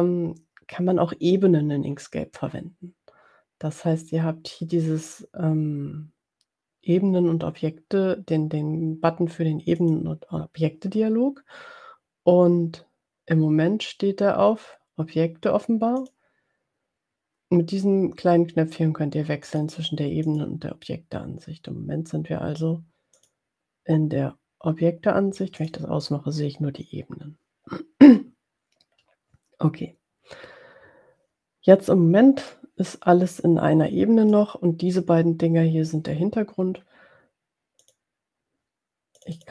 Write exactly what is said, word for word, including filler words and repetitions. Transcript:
ähm, kann man auch Ebenen in Inkscape verwenden. Das heißt, ihr habt hier dieses ähm, Ebenen und Objekte, den, den Button für den Ebenen- und Objekte-Dialog. Und im Moment steht er auf Objekte offenbar. Mit diesem kleinen Knöpfchen könnt ihr wechseln zwischen der Ebene und der Objekteansicht. Im Moment sind wir also in der Objekteansicht. Wenn ich das ausmache, sehe ich nur die Ebenen. Okay. Jetzt im Moment ist alles in einer Ebene noch und diese beiden Dinger hier sind der Hintergrund. Ich